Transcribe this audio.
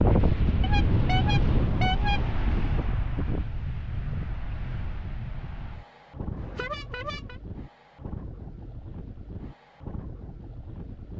(no speech)